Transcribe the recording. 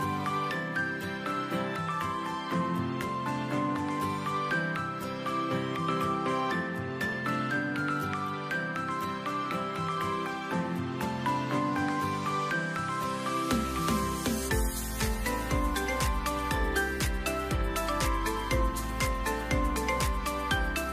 (no speech)